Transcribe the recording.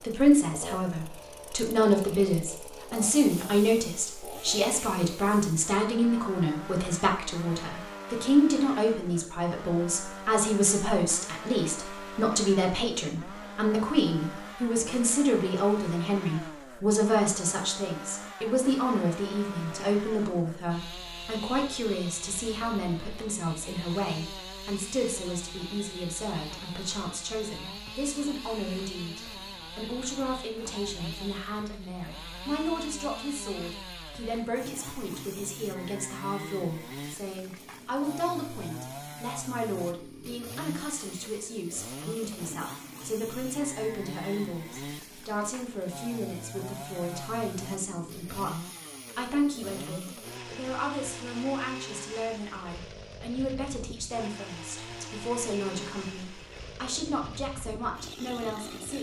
The princess, however, took none of the bidders, and soon I noticed she espied Brandon standing in the corner with his back toward her. The king did not open these private balls, as he was supposed, at least, not to be their patron, and the queen, who was considerably older than Henry, was averse to such things. It was the honour of the evening to open the ball with her, and quite curious to see how men put themselves in her way, and stood so as to be easily observed and perchance chosen. This was an honour indeed. An autograph invitation from the hand of Mary. My lord has dropped his sword. He then broke its point with his heel against the hard floor, saying, "I will dull the point, lest my lord, being unaccustomed to its use, wound himself." So the princess opened her own balls, dancing for a few minutes with the floor entirely to herself in part. "I thank you, Edward, but there are others who are more anxious to learn than I, and you had better teach them first, before so large a company. I should not object so much if no one else could see."